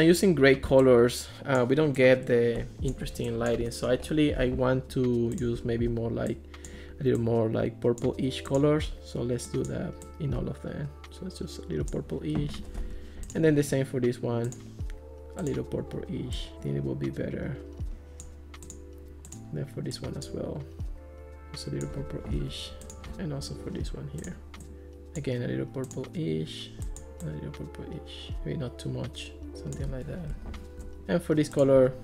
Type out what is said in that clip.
Using gray colors, we don't get the interesting lighting. So actually I want to use maybe more like a little more like purple-ish colors. So let's do that in all of them. So it's just a little purple-ish. And then the same for this one, a little purple-ish. I think it will be better. And then for this one as well, just a little purple-ish. And also for this one here. Again, a little purple-ish, a little purple-ish. Maybe not too much, something like that. And for this color,